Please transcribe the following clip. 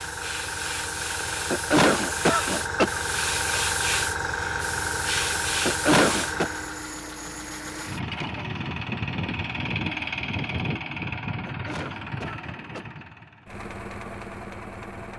(no speech)